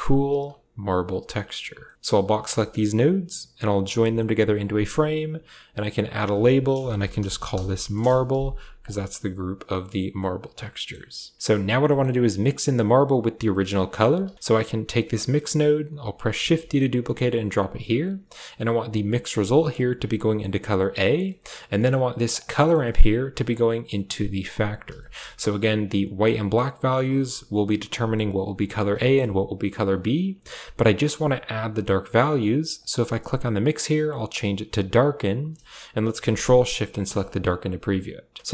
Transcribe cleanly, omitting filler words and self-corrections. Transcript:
cool marble texture. So I'll box select these nodes and I'll join them together into a frame, and I can add a label and I can just call this marble because that's the group of the marble textures. So now what I want to do is mix in the marble with the original color. So I can take this mix node, I'll press Shift D to duplicate it and drop it here. And I want the mix result here to be going into color A. And then I want this color ramp here to be going into the factor. So again, the white and black values will be determining what will be color A and what will be color B. But I just want to add the dark values. So if I click on the mix here, I'll change it to darken. And let's Control Shift and select the darken to preview it. So